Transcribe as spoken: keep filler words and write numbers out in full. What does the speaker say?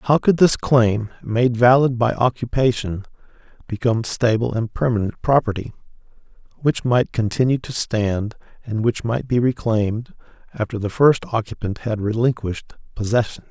How could this claim, made valid by occupation, become stable and permanent property, which might continue to stand and which might be reclaimed after the first occupant had relinquished possession?